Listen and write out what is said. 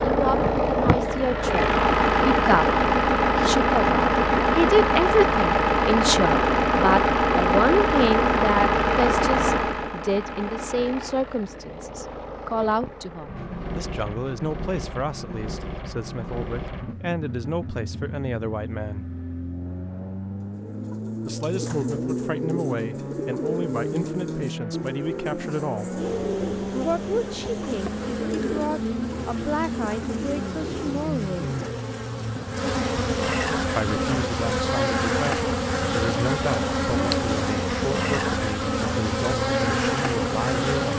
grew up with a noisier tree. We coughed, shook around. He did everything, in short. But the one thing that Festus did in the same circumstances, call out to her. "This jungle is no place for us, at least," said Smith Oldwick, "and it is no place for any other white man." The slightest movement would frighten him away, and only by infinite patience might he be captured at all. What would she think if he brought a black eye to break so small with? If I refuse his unsounded request, there is no doubt but what will be short work to do until the result of the machine will lie here